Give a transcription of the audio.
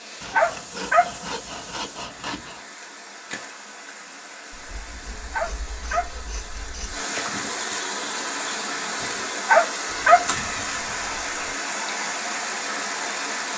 (no speech)